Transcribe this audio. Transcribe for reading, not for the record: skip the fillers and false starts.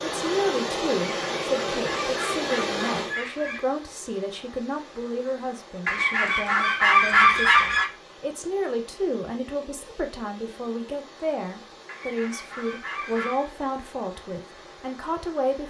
"It's nearly 2, said Kate, exceedingly enough, for she had grown to see that she could not bully her husband as she had done her father and her sister. "It's nearly 2, and it will be supper time before we get there." But Ian's food was all found fault with, and caught away before